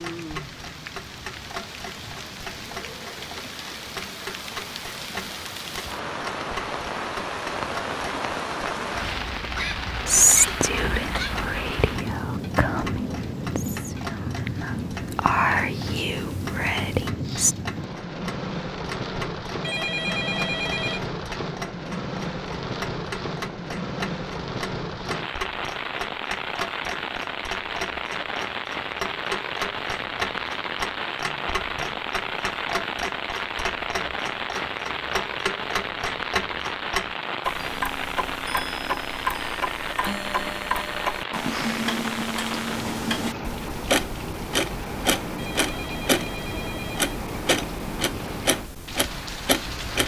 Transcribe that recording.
Student Radio coming soon. Are you ready?